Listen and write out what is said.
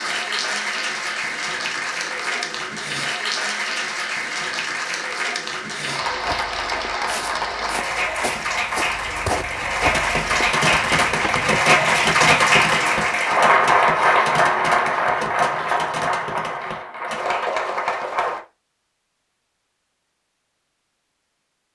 (no speech)